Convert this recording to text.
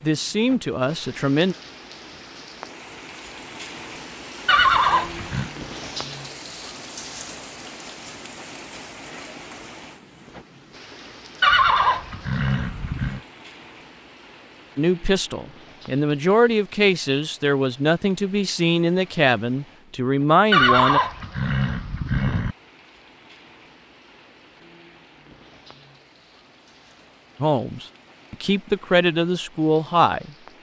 This seemed to us a tremendous... new pistol. In the majority of cases, there was nothing to be seen in the cabin to remind one Holmes. Keep the credit of the school high.